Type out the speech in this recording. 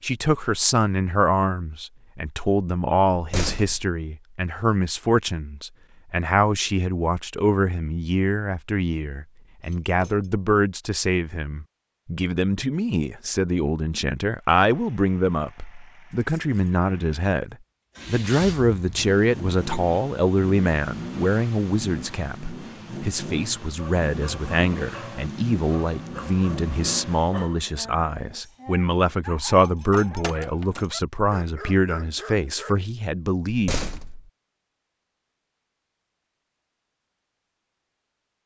She took her son in her arms and told them all his history and her misfortunes, and how she had watched over him year after year, and gathered the birds to save him. "Give them to me," said the old enchanter. "I will bring them up." The countryman nodded his head. The driver of the chariot was a tall, elderly man, wearing a wizard's cap. His face was red as with anger, and evil light gleamed in his small, malicious eyes. When Malefico saw the bird boy, a look of surprise appeared on his face, for he had believed